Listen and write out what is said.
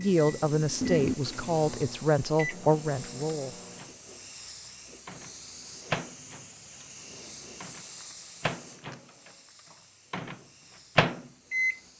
yield of an estate was called its rental or rent roll.